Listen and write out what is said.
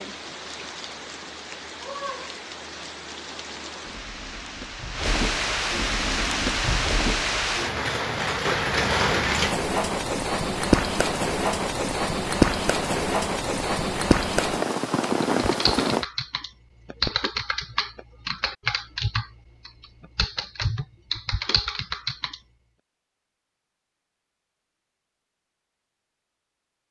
(no speech)